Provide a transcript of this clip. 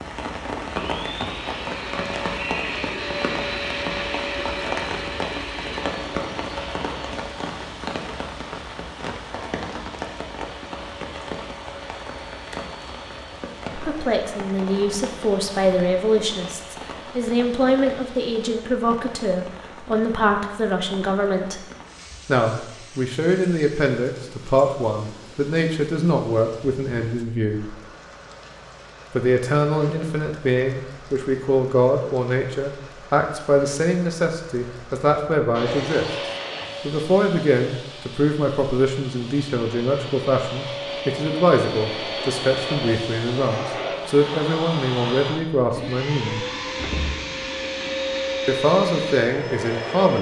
Perplexing the use of force by the revolutionists is the employment of the agent provocateur on the part of the Russian government. Now, we showed in the appendix to part 1 that nature does not work with an end in view. For the eternal and infinite being, which we call God or nature, acts by the same necessity as that whereby it exists. But before I begin to prove my propositions in detailed geometrical fashion, it is advisable to sketch them briefly in advance, so that everyone may more readily grasp my meaning. If as a thing is in harmony